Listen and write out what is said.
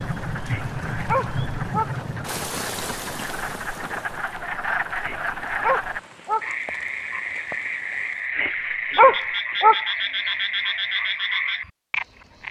(no speech)